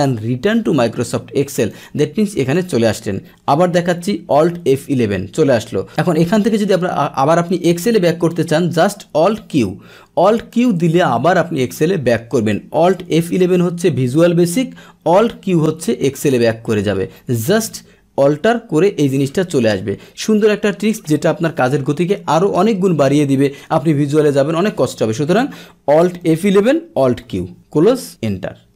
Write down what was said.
and return to Microsoft Excel, that means এখানে চলে আসছেন। আবার দেখাচ্ছি Alt F11 চলে আসলো। এখন এখান থেকে যদি আবার আপনি এক্সেলে ব্যাক করতে চান, জাস্ট Alt Q দিলে আবার আপনি এক্সেলে ব্যাক করবেন। Alt F11 হচ্ছে ভিজুয়াল বেসিক, Alt Q হচ্ছে এক্সেলে ব্যাক করে যাবে। জাস্ট অল্টার করে এই জিনিসটা চলে আসবে। সুন্দর একটা ট্রিক্স যেটা আপনার কাজের গতিকে আরও অনেক গুণ বাড়িয়ে দিবে। আপনি ভিজুয়ালে যাবেন, অনেক কষ্ট হবে। সুতরাং Alt F11 Alt Q, close, enter.